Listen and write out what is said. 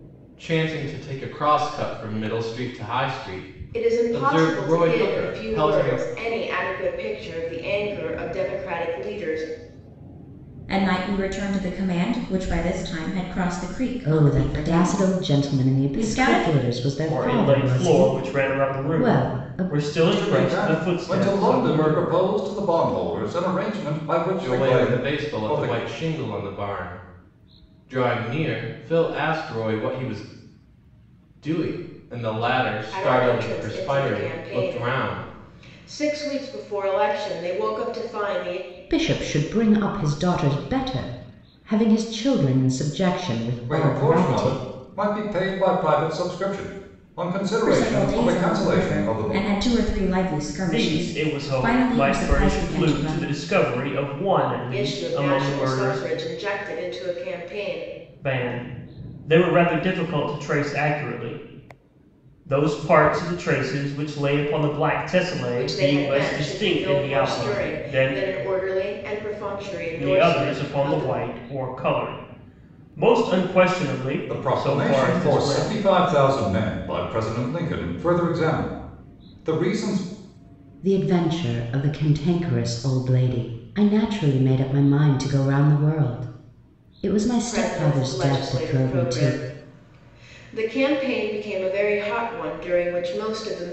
Chancing to take a crosscut from Middle Street to High Street. It is impossible to give in a few words any adequate picture of the anger of Democratic leaders. At night we returned to the command, which by this time had crossed the creek. Oh, that placid old gentleman in the Episcolators was their father, was floor, which ran around the room. Well, we're still impressed with the footsteps. Went to London and proposed to the bondholders an arrangement by which you'll lay the baseball of the white shingle on the barn. Drawing near, Phil asked Roy what he was doing, and the latter, startled and perspiring, looked round. 6 weeks before election, they woke up to find the Bishop should bring up his daughters better, having his children in subjection with all gravity. Might be paid by private subscription, on consideration of the cancellation of the book. And had 2 or 3 lively skirmishes. These, it was hoped, might furnish a clue to the discovery of one at least among the murderers. Injected into a campaign band. They were rather difficult to trace accurately. Those parts of the traces which lay upon the black tessellate being less distinct in the outline than an orderly and perfunctory the others upon the white or colored. Most unquestionably, the proclamation for 75,000 men by President Lincoln further examined. The reasons... The adventure of the cantankerous old lady. I naturally made up my mind to go round the world. It was my stepfather's death that drove me to... The campaign became a very hot one, during which most of the